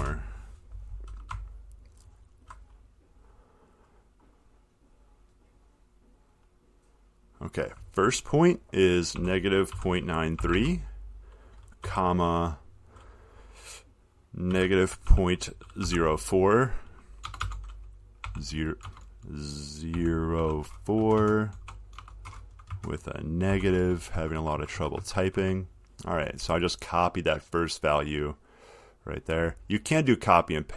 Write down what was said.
Okay, first point is negative 0.93, comma, negative 0.04, 0.04 with a negative, having a lot of trouble typing. All right, so I just copied that first value right there. You can do copy and paste.